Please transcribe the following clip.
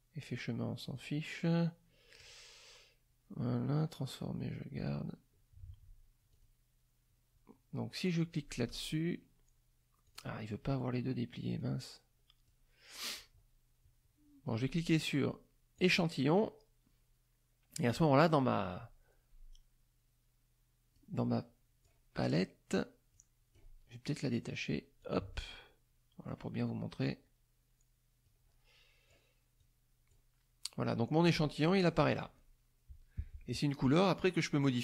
Effet chemin, on s'en fiche. Voilà, transformer, je garde. Donc si je clique là-dessus, il veut pas avoir les deux dépliés, mince. Bon, je vais cliquer sur échantillon, et à ce moment-là, dans ma palette, je vais peut-être la détacher, hop, voilà pour bien vous montrer. Voilà, donc mon échantillon, il apparaît là. Et c'est une couleur après que je peux modifier.